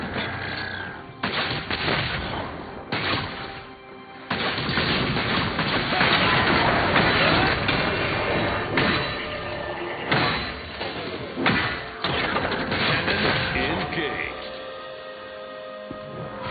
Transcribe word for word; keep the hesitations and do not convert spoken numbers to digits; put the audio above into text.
(no speech)